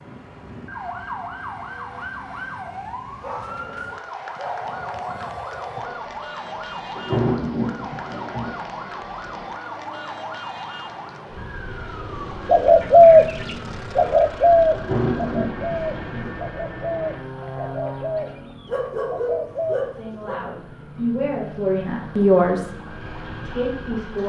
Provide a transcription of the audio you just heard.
Beware, Florina. Yours. Take these